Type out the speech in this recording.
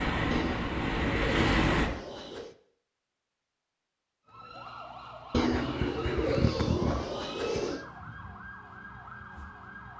(no speech)